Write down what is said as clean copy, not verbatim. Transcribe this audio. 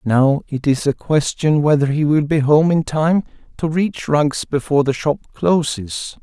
Now it is a question whether he will be home in time to reach Rugg's before the shop closes.